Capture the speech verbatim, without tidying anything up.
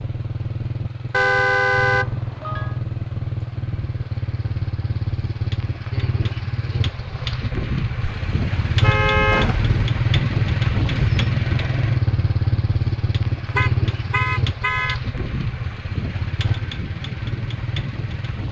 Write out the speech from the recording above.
(no speech)